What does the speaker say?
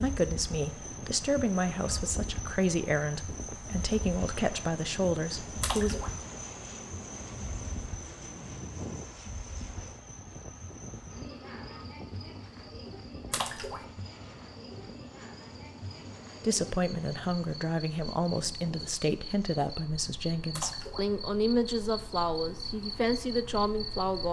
My goodness me, disturbing my house was such a crazy errand, and taking old Ketch by the shoulders, who was... Disappointment and hunger driving him almost into the state hinted at by Mrs. Jenkins. On images of flowers, he fancied a charming flower garden.